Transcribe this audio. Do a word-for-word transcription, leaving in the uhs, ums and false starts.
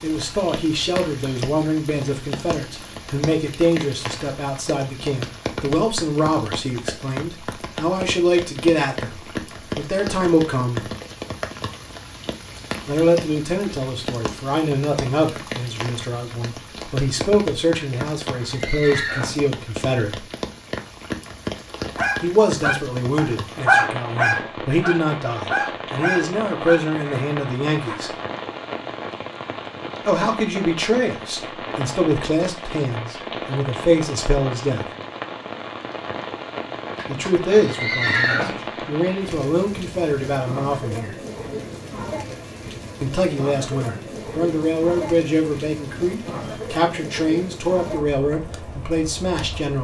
It was thought he sheltered those wandering bands of Confederates who make it dangerous to step outside the camp. "The whelps and robbers," he exclaimed. "How I should like to get at them. But their time will come." "Better let the lieutenant tell the story, for I know nothing of it," answered Mister Osborne. But he spoke of searching the house for a supposed concealed Confederate. "He was desperately wounded," answered Calhoun, "but he did not die, and he is now a prisoner in the hand of the Yankees." "Oh, how could you betray us?" and spoke with clasped hands, and with a face as pale as death. "The truth is," replied Holmes, "we ran into a lone Confederate about a mile from here, Kentucky, last winter. Burned the railroad bridge over Bacon Creek, captured trains, tore up the railroad, and played smash general